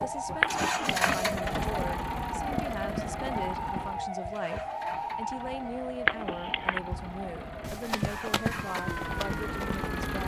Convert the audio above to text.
The suspension command by him on board seemed to have suspended the functions of life, and he lay nearly an hour unable to move. Of the Minoko haircloth, by which his brow